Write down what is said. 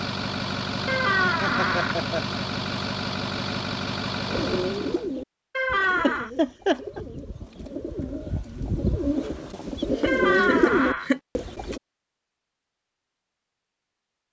(no speech)